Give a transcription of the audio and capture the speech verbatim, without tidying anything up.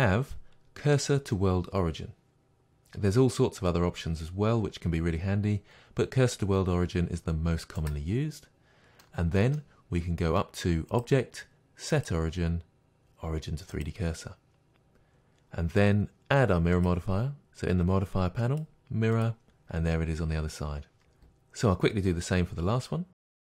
have cursor to world origin. There's all sorts of other options as well which can be really handy, but cursor to world origin is the most commonly used. And then we can go up to Object, Set Origin, Origin to three D Cursor. And then add our mirror modifier. So in the modifier panel, mirror, and there it is on the other side. So I'll quickly do the same for the last one.